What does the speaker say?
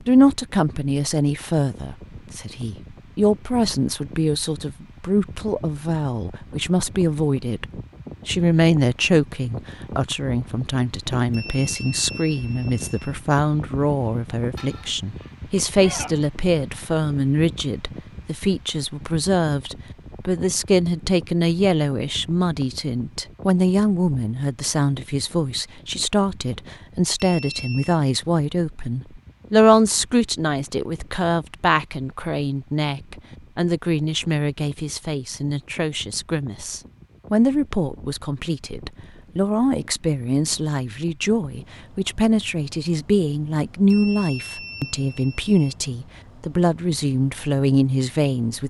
"Do not accompany us any further," said he. "Your presence would be a sort of brutal avowal which must be avoided." She remained there choking, uttering from time to time a piercing scream amidst the profound roar of her affliction. His face still appeared firm and rigid. The features were preserved, but the skin had taken a yellowish, muddy tint. When the young woman heard the sound of his voice, she started and stared at him with eyes wide open. Laurent scrutinized it with curved back and craned neck, and the greenish mirror gave his face an atrocious grimace. When the report was completed, Laurent experienced lively joy, which penetrated his being like new life. Of impunity, the blood resumed flowing in his veins with